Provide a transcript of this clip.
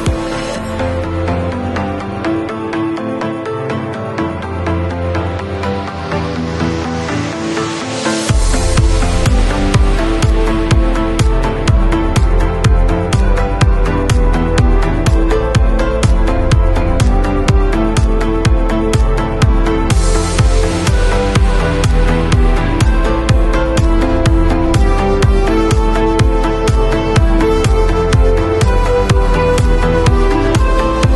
(no speech)